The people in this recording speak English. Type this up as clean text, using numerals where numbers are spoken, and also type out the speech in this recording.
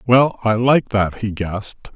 "Well, I like that," he gasped.